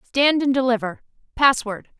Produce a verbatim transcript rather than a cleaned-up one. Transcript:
Stand and deliver. Password.